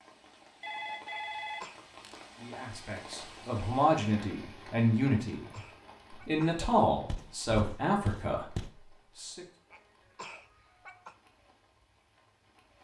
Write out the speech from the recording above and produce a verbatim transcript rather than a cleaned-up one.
The aspects of homogeneity and unity. In Natal, South Africa, six